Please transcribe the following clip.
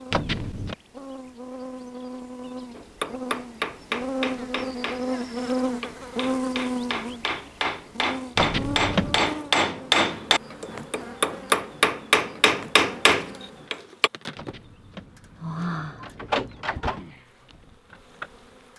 (no speech)